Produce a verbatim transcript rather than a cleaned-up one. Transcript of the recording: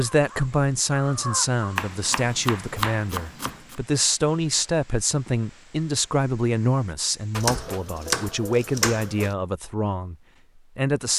was that combined silence and sound of the statue of the commander, but this stony step had something indescribably enormous and multiple about it, which awakened the idea of a throng, and at the